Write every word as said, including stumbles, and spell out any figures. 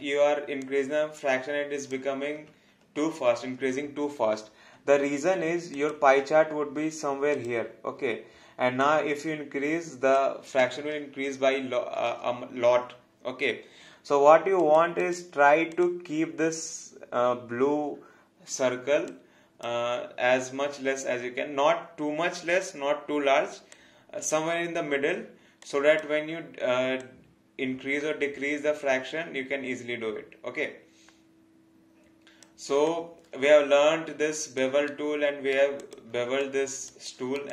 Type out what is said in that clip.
you are increasing the fraction, it is becoming too fast, increasing too fast. The reason is your pie chart would be somewhere here, okay, and now if you increase, the fraction will increase by lo uh, a lot, okay. So what you want is try to keep this uh, blue circle uh, as much less as you can, not too much less, not too large, uh, somewhere in the middle, so that when you uh, increase or decrease the fraction, you can easily do it, okay. So we have learned this bevel tool and we have beveled this stool.